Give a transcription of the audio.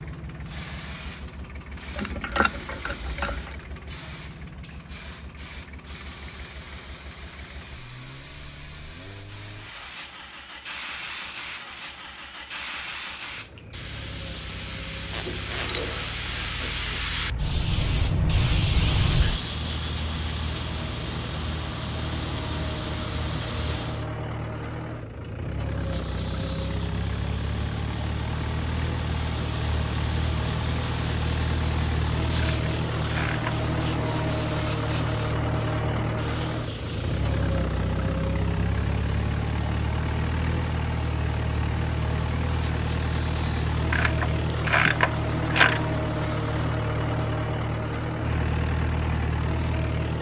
(no speech)